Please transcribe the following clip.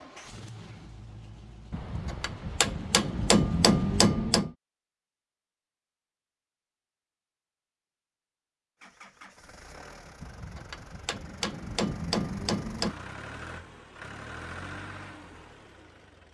(no speech)